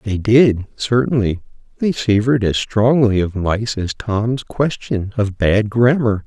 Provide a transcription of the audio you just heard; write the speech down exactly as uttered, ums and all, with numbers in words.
They did, certainly. They savored as strongly of mice as Tom's question of bad grammar.